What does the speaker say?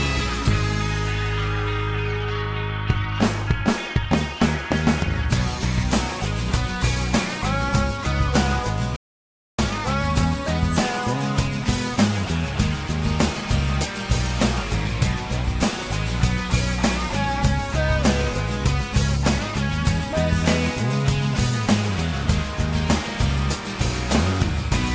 (no speech)